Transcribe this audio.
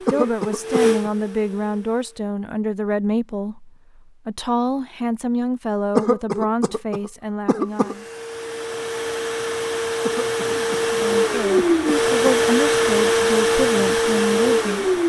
Gilbert was standing on the big round doorstone under the red maple, a tall, handsome young fellow with a bronzed face and laughing eyes. It was understood to be equivalent to an engagement.